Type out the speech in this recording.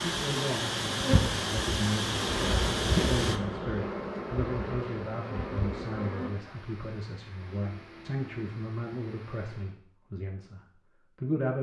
Sanctuary from the man who would oppress me was the answer. The good abbot